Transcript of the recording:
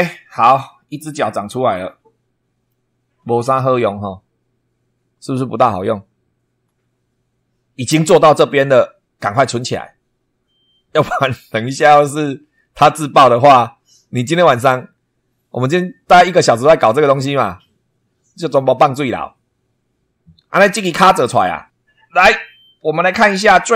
好，一只脚长出来了，没啥好用齁，是不是不大好用？已经做到这边了，赶快存起来，要不然等一下要是他自爆的话，你今天晚上我们今天大概1个小时在搞这个东西嘛，就全部放水了。这个卡做出来啊，来，我们来看一下最